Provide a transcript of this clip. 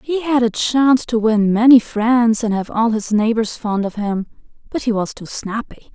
He had a chance to win many friends and have all his neighbors fond of him, but he was too snappy.